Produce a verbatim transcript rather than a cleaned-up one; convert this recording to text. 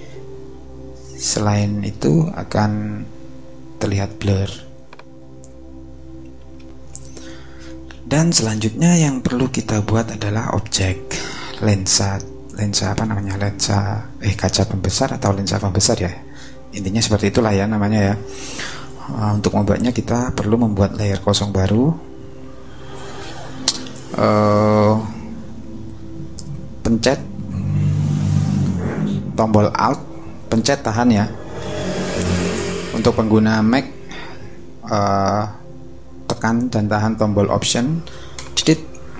Selain itu akan terlihat blur. Dan selanjutnya yang perlu kita buat adalah objek lensa lensa apa namanya lensa eh kaca pembesar atau lensa pembesar ya, intinya seperti itulah ya namanya ya. Uh, untuk membuatnya kita perlu membuat layer kosong baru. Uh, pencet tombol Alt, pencet tahan ya. Untuk pengguna Mac uh, tekan dan tahan tombol Option,